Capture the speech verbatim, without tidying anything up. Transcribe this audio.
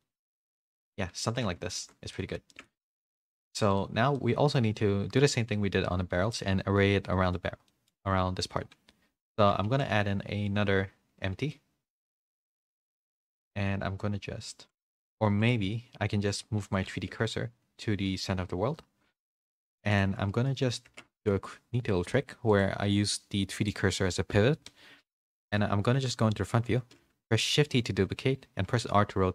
Yeah, something like this is pretty good. So now we also need to do the same thing we did on the barrels and array it around the barrel, around this part. So I'm going to add in another empty. And I'm going to just, or maybe I can just move my three D cursor to the center of the world. And I'm going to just do a neat little trick where I use the three D cursor as a pivot. And I'm going to just go into the front view, press Shift T to duplicate, and press R to rotate.